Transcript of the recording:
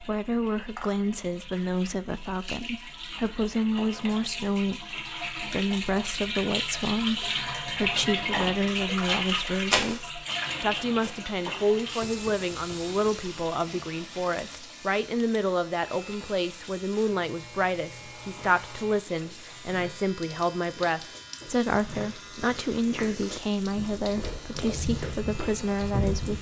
Brighter were her glances than those of a falcon, her bosom was more snowy than the breast of the white swan, her cheek redder than the reddest roses. Tufty must depend wholly for his living on the little people of the Green Forest. Right in the middle of that open place where the moonlight was brightest he stopped to listen, and I simply held my breath. Said Arthur, "Not to injure thee came I hither, but to seek for the prisoner that is with